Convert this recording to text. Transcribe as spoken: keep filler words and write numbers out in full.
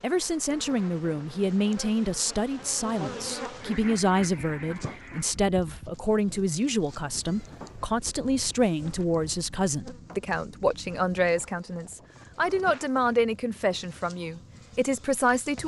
Ever since entering the room, he had maintained a studied silence, keeping his eyes averted, instead of, according to his usual custom, constantly straying towards his cousin. The Count, watching Andrea's countenance. I do not demand any confession from you. It is precisely to